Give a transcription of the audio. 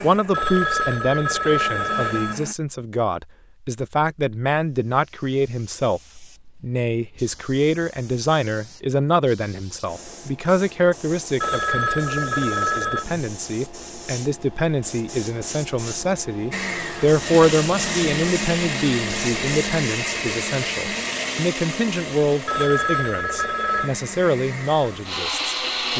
One of the proofs and demonstrations of the existence of God is the fact that man did not create himself. Nay, his creator and designer is another than himself. Because a characteristic of contingent beings is dependency, and this dependency is an essential necessity, therefore there must be an independent being whose independence is essential. In a contingent world there is ignorance. Necessarily, knowledge exists.